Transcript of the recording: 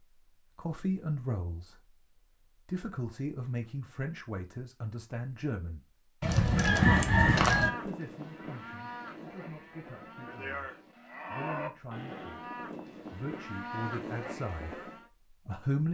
Coffee and rolls. Difficulty of making French waiters understand German. Possessing conscience who does not get up too early. Willingly trying fruit. Virtue ordered outside. A homely